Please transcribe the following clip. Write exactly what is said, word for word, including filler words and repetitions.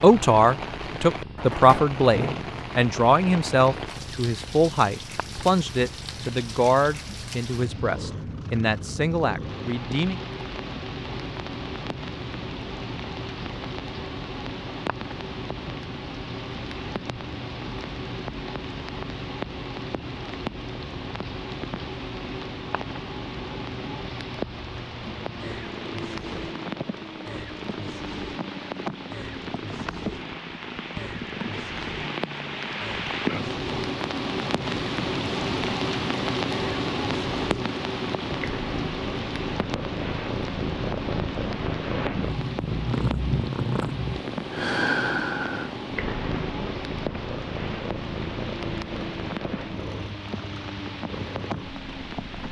Otar took the proffered blade, and drawing himself to his full height, plunged it to the guard into his breast, in that single act redeeming